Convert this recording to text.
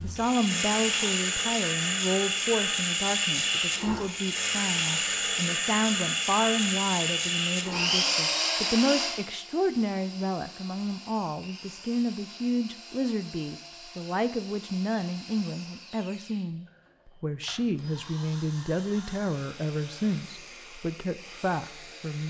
The solemn bell for retiring rolled forth in the darkness with a single deep clang, and the sound went far and wide over the neighboring districts. But the most extraordinary relic among them all was the skin of a huge lizard beast, the like of which none in England had ever seen. "Where she has remained in deadly terror ever since, but kept fast from